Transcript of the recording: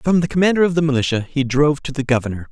From the commander of the militia, he drove to the governor.